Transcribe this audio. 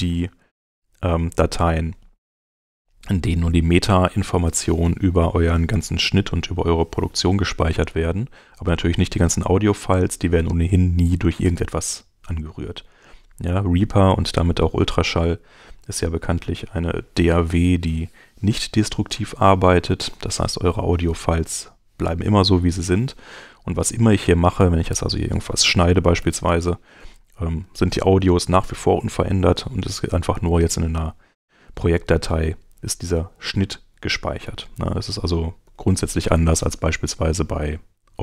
die Dateien, in denen nun die Meta-Informationen über euren ganzen Schnitt und über eure Produktion gespeichert werden. Aber natürlich nicht die ganzen Audio-Files, die werden ohnehin nie durch irgendetwas angerührt. Ja, Reaper und damit auch Ultraschall ist ja bekanntlich eine DAW, die nicht destruktiv arbeitet. Das heißt, eure Audio-Files bleiben immer so, wie sie sind. Und was immer ich hier mache, wenn ich jetzt also irgendwas schneide beispielsweise, sind die Audios nach wie vor unverändert und es ist einfach nur jetzt in einer Projektdatei ist dieser Schnitt gespeichert. Das ist also grundsätzlich anders als beispielsweise bei